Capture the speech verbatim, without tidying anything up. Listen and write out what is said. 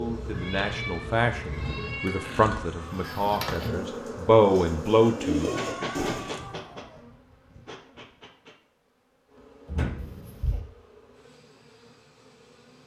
in the national fashion, with a frontlet of macaw feathers, bow and blowtooth.